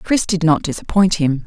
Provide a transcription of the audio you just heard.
Chris did not disappoint him.